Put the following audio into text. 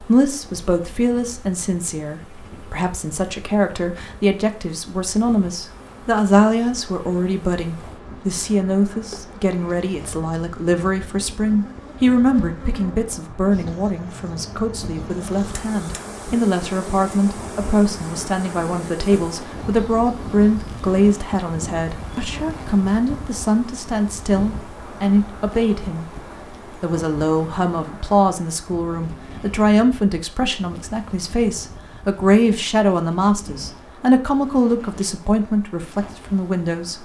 Mliss was both fearless and sincere. Perhaps in such a character, the adjectives were synonymous. The azaleas were already budding, the ceanothus getting ready its lilac livery for spring. He remembered picking bits of burning wadding from his coat sleeve with his left hand. In the latter apartment, a person was standing by one of the tables, with a broad-brimmed, glazed hat on his head. Usher commanded the sun to stand still, and it obeyed him. There was a low hum of applause in the schoolroom, a triumphant expression on McSnagley's face, a grave shadow on the master's, and a comical look of disappointment reflected from the windows.